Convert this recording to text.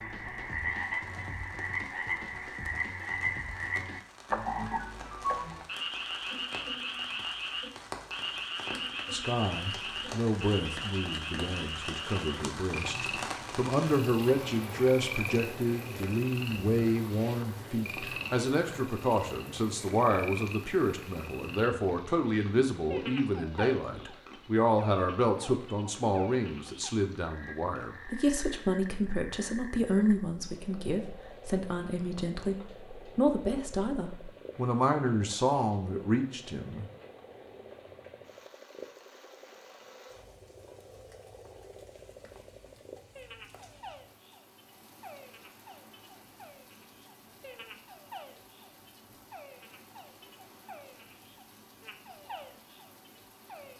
Sky, no breath moved the rags which covered her breast. From under her wretched dress projected the lean, way-worn feet. As an extra precaution, since the wire was of the purest metal and therefore totally invisible even in daylight, we all had our belts hooked on small rings that slid down the wire. The gifts which money can purchase are not the only ones we can give, said Aunt Amy gently, nor the best either. When a miner's song reached him,